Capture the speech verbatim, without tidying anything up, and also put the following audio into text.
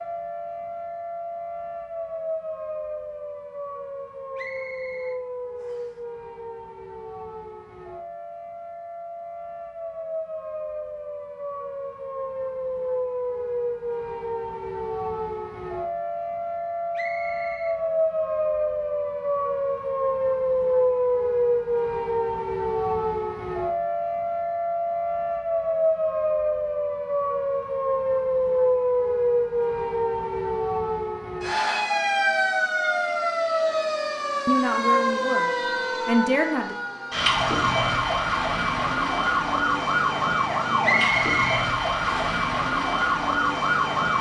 Knew not where we were, and dared not.